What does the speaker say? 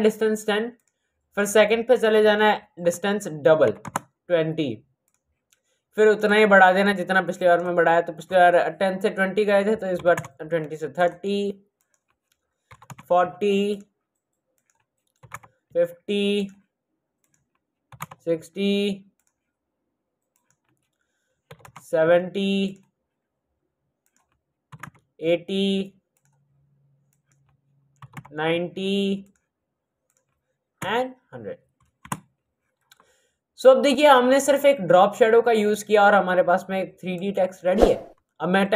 Distance 10, फिर second पे चले जाना है, डिस्टेंस डबल 20, फिर उतना ही बढ़ा देना जितना पिछली बार में बढ़ाया। तो पिछली बार 10 से 20 गए थे, तो इस बार 20 से 30, 40, 50, 60, 70, 80, 90 एंड 100। सो अब देखिए हमने सिर्फ एक ड्रॉप शेडो का यूज किया और हमारे पास में एक 3D टेक्स्ट रेडी है। अब मैं